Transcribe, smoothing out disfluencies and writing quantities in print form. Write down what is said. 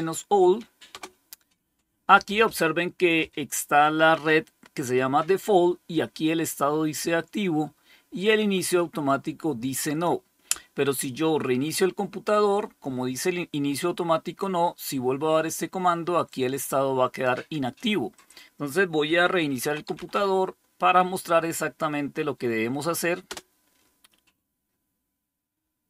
-all. Aquí observen que está la red que se llama default y aquí el estado dice activo y el inicio automático dice no. Pero si yo reinicio el computador, como dice el inicio automático no, si vuelvo a dar este comando, aquí el estado va a quedar inactivo. Entonces voy a reiniciar el computador para mostrar exactamente lo que debemos hacer.